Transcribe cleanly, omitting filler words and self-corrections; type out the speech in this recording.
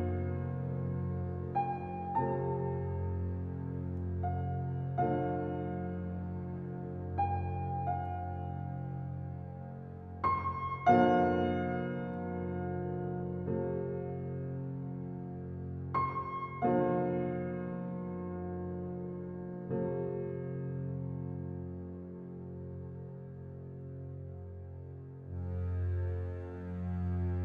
(no speech)